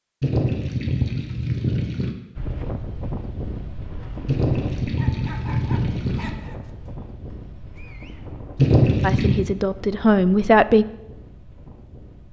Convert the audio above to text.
I see his adopted home without being